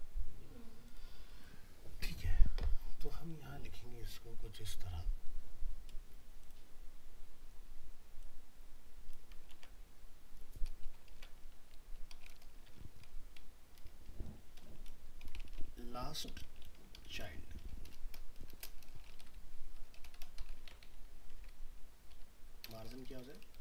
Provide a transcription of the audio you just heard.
ठीक है, तो हम यहाँ लिखेंगे इसको कुछ इस तरह। लास्ट चाइल्ड, मार्जिन क्या हो जाए